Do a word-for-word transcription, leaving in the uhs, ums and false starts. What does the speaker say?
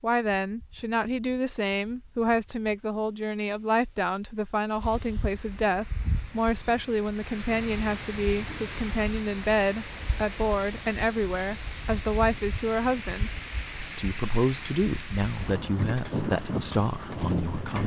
Why then, should not he do the same, who has to make the whole journey of life down to the final halting place of death, more especially when the companion has to be his companion in bed, at board, and everywhere, as the wife is to her husband? What do you propose to do, now that you have that star on your compass?